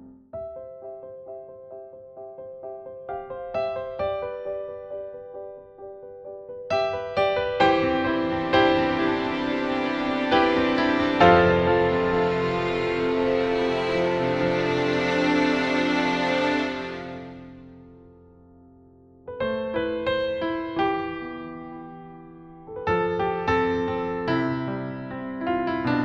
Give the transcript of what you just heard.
(no speech)